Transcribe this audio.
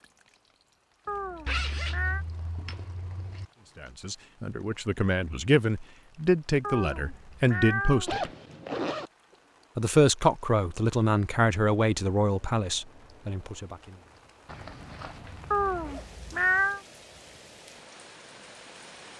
Circumstances under which the command was given, did take the letter and did post it. At the first cockcrow, the little man carried her away to the royal palace, letting put her back in.